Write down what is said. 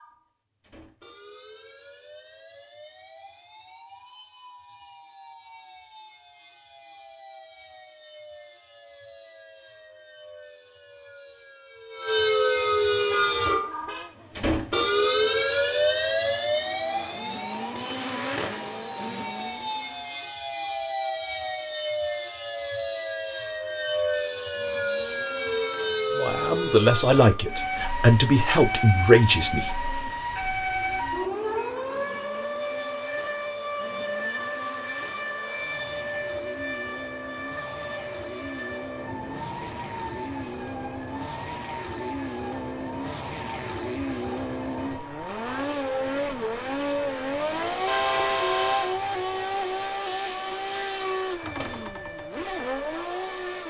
The less I like it, and to be helped enrages me.